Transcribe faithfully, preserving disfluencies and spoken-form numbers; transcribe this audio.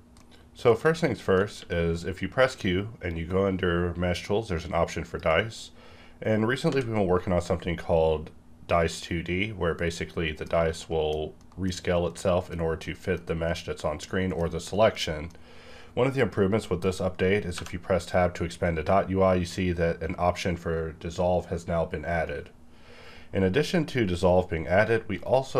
So first things first is if you press Q and you go under Mesh Tools, there's an option for dice. And recently we've been working on something called Dice two D, where basically the dice will rescale itself in order to fit the mesh that's on screen or the selection. One of the improvements with this update is if you press tab to expand the .ui, you see that an option for dissolve has now been added. In addition to dissolve being added, we also